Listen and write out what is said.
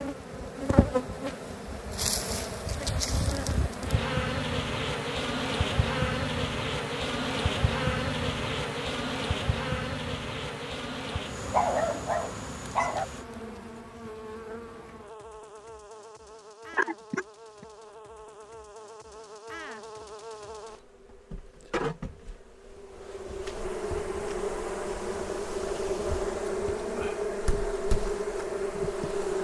(no speech)